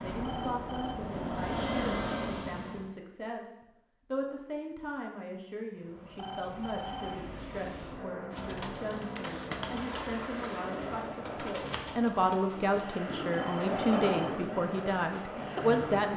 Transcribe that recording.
Setting a clock within 5 years was a stamping success, though at the same time, I assure you, she felt much for the distress poor Mr. Jones was, and had sent him a large box of pills and a bottle of gout tincture only 2 days before he died. "Was that